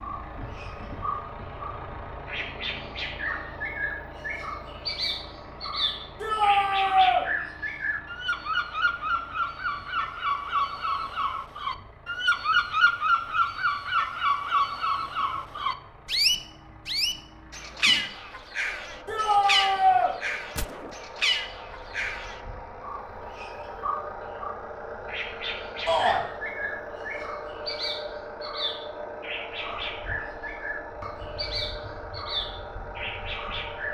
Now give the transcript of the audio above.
(no speech)